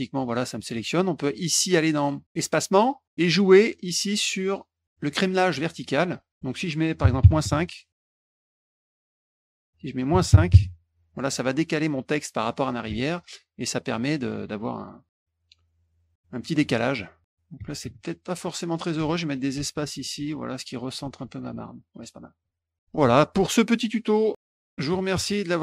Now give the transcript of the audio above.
Voilà, ça me sélectionne. On peut ici aller dans espacement et jouer ici sur le crémelage vertical. Donc si je mets par exemple -5, si je mets -5, voilà, ça va décaler mon texte par rapport à ma rivière et ça permet d'avoir un petit décalage. Donc là, c'est peut-être pas forcément très heureux. Je vais mettre des espaces ici, voilà, ce qui recentre un peu ma marne. Ouais, c'est pas mal. Voilà, pour ce petit tuto, je vous remercie de l'avoir